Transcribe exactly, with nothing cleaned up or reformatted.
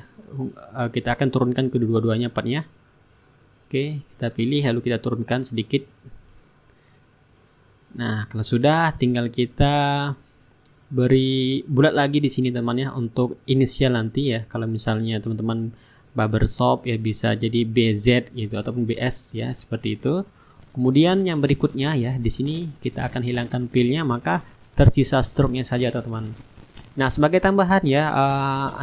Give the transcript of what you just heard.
uh, kita akan turunkan kedua-duanya partnya. Oke, kita pilih lalu kita turunkan sedikit. Nah, kalau sudah tinggal kita beri bulat lagi di sini teman ya untuk inisial nanti ya. Kalau misalnya teman-teman barbershop ya bisa jadi B Z gitu ataupun B S ya, seperti itu. Kemudian yang berikutnya ya, di sini kita akan hilangkan fill-nya, maka tersisa stroke-nya saja teman-teman. Nah, sebagai tambahan ya, uh,